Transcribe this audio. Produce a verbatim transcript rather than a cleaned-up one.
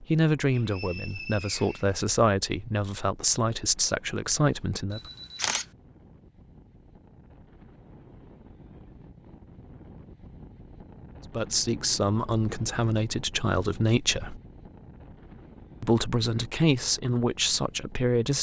He never dreamed of women, never sought their society, never felt the slightest sexual excitement in them. But seeks some uncontaminated child of nature, able to present a case in which such a periodicity